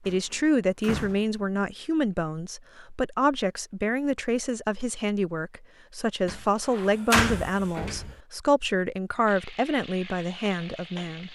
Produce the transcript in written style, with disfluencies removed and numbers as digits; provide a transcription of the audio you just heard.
It is true that these remains were not human bones, but objects bearing the traces of his handiwork, such as fossil leg bones of animals, sculptured and carved evidently by the hand of man.